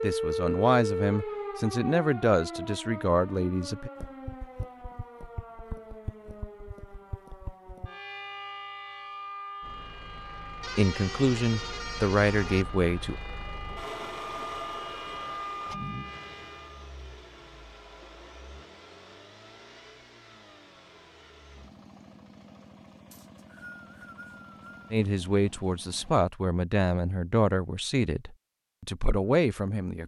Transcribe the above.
This was unwise of him, since it never does to disregard ladies' opinions. In conclusion, the writer gave way to made his way towards the spot where Madame and her daughter were seated. To put away from him the